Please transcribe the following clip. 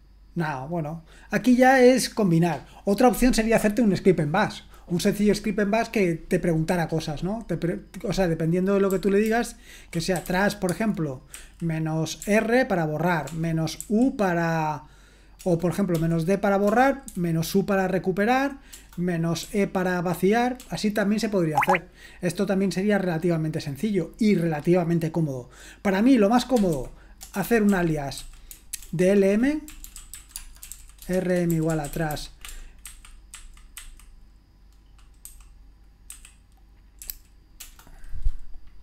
Nada, bueno, aquí ya es combinar. Otra opción sería hacerte un script en bash. Un sencillo script en bash que te preguntara cosas, ¿no? O sea, dependiendo de lo que tú le digas, que sea trash, por ejemplo, -R para borrar, -U para... O, por ejemplo, -D para borrar, -U para recuperar, -E para vaciar. Así también se podría hacer. Esto también sería relativamente sencillo y relativamente cómodo. Para mí, lo más cómodo, hacer un alias de LM, rm igual a trash,